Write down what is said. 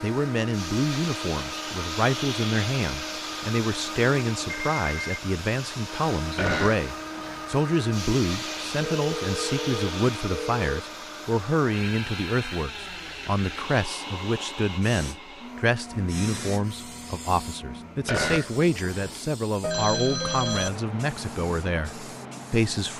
They were men in blue uniforms with rifles in their hands, and they were staring in surprise at the advancing columns in gray. Soldiers in blue, sentinels and seekers of wood for the fires, were hurrying into the earthworks, on the crests of which stood men, dressed in the uniforms of officers. It's a safe wager that several of our old comrades of Mexico are there. Faces